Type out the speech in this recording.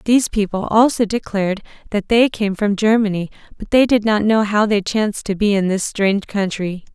These people also declared that they came from Germany, but they did not know how they chanced to be in this strange country.